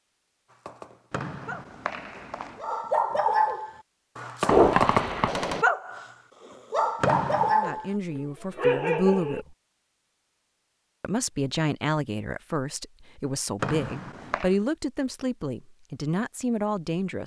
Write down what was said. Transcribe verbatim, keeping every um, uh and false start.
I'll not injure you for fear of the Boolaroo. It must be a giant alligator at first, it was so big, but he looked at them sleepily. It did not seem at all dangerous.